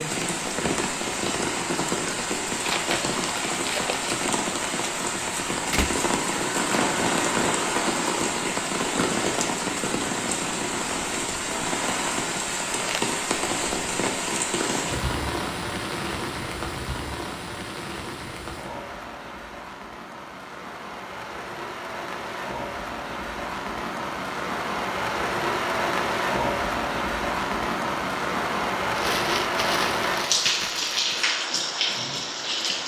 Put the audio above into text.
(no speech)